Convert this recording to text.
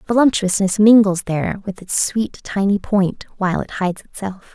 Voluptuousness mingles there with its sweet, tiny point while it hides itself.